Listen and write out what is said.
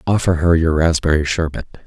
Offer her your raspberry sherbet.